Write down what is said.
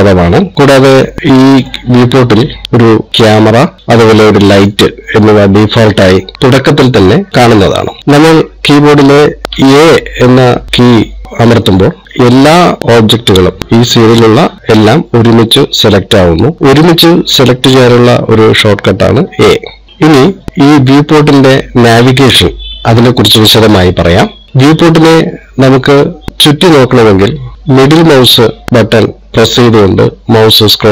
ാണ്. കൂടാതെ ഈ വ്യൂ പോർട്ടിൽ ഒരു ക്യാമറ, അതുപോലെ ഒരു ലൈറ്റ് എന്നിവ ഡീഫോൾട്ടായി തുടക്കത്തിൽ തന്നെ കാണുന്നതാണ്. നമ്മൾ കീബോർഡിലെ എ എന്ന കീ അമർത്തുമ്പോൾ എല്ലാ ഓബ്ജക്റ്റുകളും ഈ സീരിയലുള്ള എല്ലാം ഒരുമിച്ച് സെലക്ട് ആവുന്നു. ഒരുമിച്ച് സെലക്ട് ചെയ്യാനുള്ള ഒരു ഷോർട്ട് കട്ടാണ് എ. ഇനി ഈ വ്യൂ പോർട്ടിന്റെ നാവിഗേഷൻ, അതിനെക്കുറിച്ച് വിശദമായി പറയാം. വ്യൂ പോർട്ടിനെ നമുക്ക് ചുറ്റി നോക്കണമെങ്കിൽ മിഡിൽ മൗസ് ബട്ടൺ പ്രസ് ചെയ്തുകൊണ്ട് മൗസ്